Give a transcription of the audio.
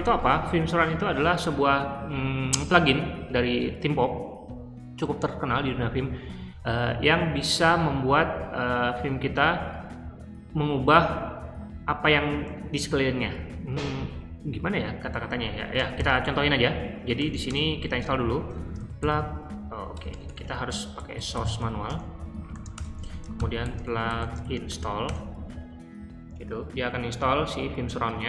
Itu apa? Filmstoran itu adalah sebuah plugin dari Teampop, cukup terkenal di dunia film, yang bisa membuat film kita mengubah apa yang di sekelilingnya. Gimana ya kata-katanya ya? Kita contohin aja. Jadi di sini kita install dulu plug. Oke, kita harus pakai source manual. Kemudian plug install. Gitu. Dia akan install si film surround-nya.